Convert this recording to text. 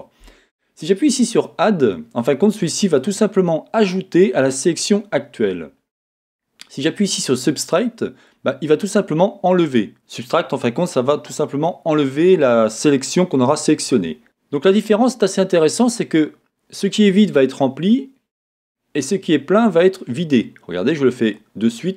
Si j'appuie ici sur Add, en fin de compte, celui-ci va tout simplement ajouter à la sélection actuelle. Si j'appuie ici sur Subtract, il va tout simplement enlever. Subtract, en fin de compte, ça va tout simplement enlever la sélection qu'on aura sélectionnée. Donc la différence est assez intéressante, c'est que ce qui est vide va être rempli et ce qui est plein va être vidé. Regardez, je le fais de suite.